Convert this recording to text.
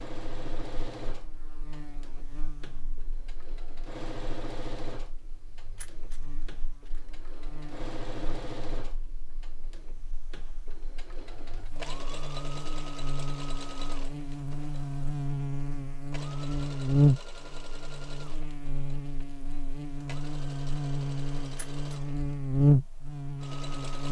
(no speech)